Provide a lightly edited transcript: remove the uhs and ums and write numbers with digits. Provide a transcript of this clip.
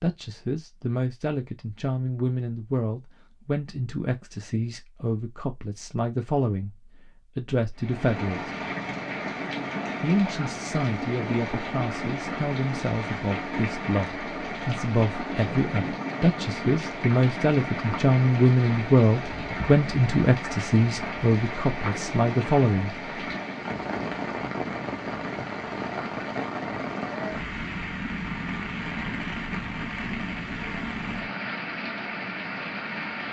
Duchesses, the most delicate and charming women in the world, went into ecstasies over couplets like the following, addressed to the Federals. The ancient society of the upper classes held themselves above this law, as above every other. Duchesses, the most delicate and charming women in the world, went into ecstasies over couplets like the following.